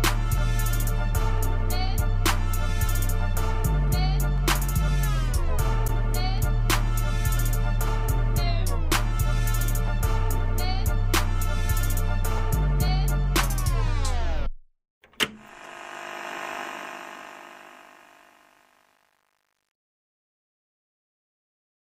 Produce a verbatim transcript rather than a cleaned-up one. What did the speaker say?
(no speech)